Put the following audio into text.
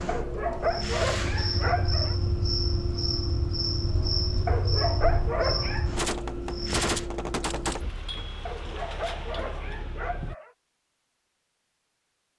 (no speech)